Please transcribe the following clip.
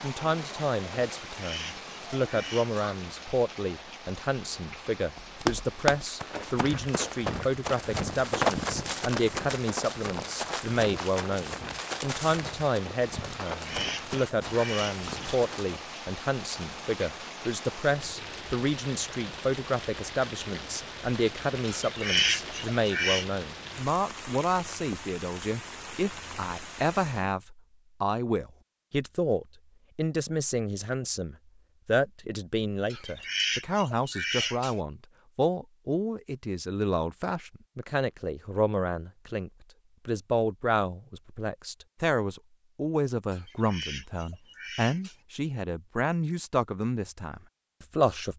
From time to time heads were turned to look at Romoran's portly and handsome figure, which the press, the Regent Street photographic establishments, and the Academy supplements had made well known. From time to time heads were turned to look at Romoran's portly and handsome figure, which the press, the Regent Street photographic establishments, and the Academy supplements had made well known. Mark what I say, Theodosia. If I ever have, I will. He had thought, in dismissing his hansom, that it had been later. The Carroll house is just what I want, for all it is a little old-fashioned. Mechanically, Romoran clinked, but his bold brow was perplexed. Thera was always of a grumbling turn, and she had a brand-new stock of them this time. A flush of